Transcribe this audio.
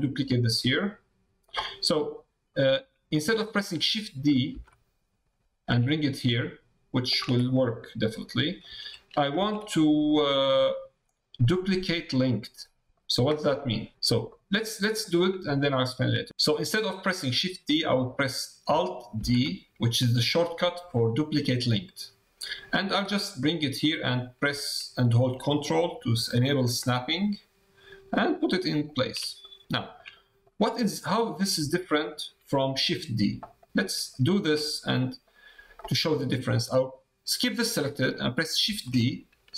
duplicate this here. So instead of pressing Shift D and bring it here, which will work definitely, I want to duplicate linked. So what's that mean? So let's do it and then I'll explain later. So instead of pressing Shift D, I will press Alt D, which is the shortcut for duplicate linked. And I'll just bring it here and press and hold Control to enable snapping and put it in place. Now, how this is different from Shift D? Let's do this, and to show the difference, I'll skip this selected and press Shift D.